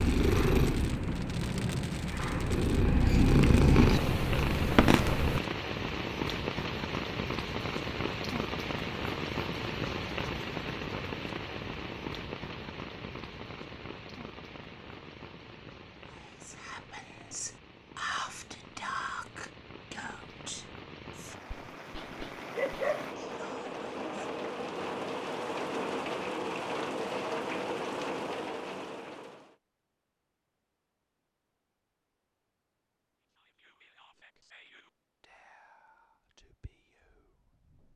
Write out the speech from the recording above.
Dare to be you.